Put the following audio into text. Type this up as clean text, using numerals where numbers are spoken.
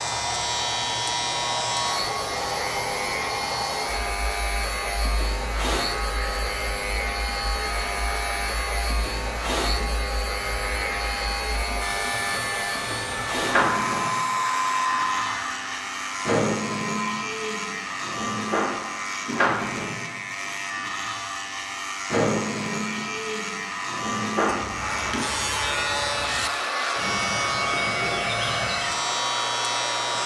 (no speech)